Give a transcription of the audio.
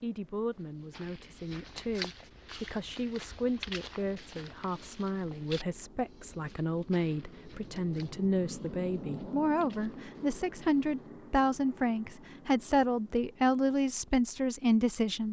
Edie Boardman was noticing it too, because she was squinting at Gertie, half smiling, with her specs like an old maid, pretending to nurse the baby. Moreover, the 600,000 francs had settled the elderly spinster's indecision.